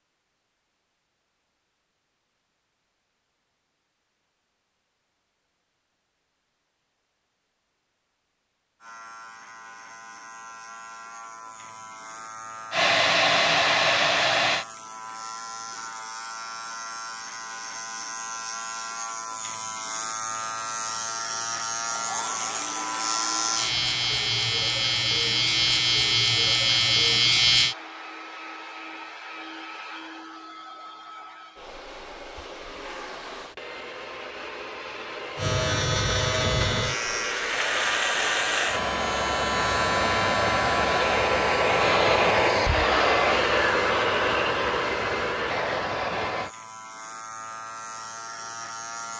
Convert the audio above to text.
(no speech)